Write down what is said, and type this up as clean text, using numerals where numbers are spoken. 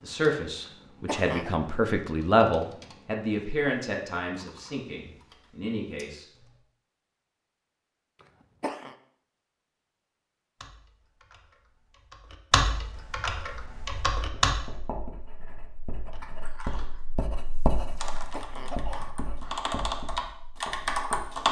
The surface, which had become perfectly level, had the appearance at times of sinking. In any case,